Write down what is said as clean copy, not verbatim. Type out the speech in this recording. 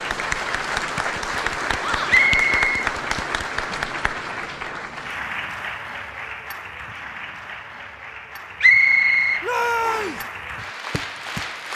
(no speech)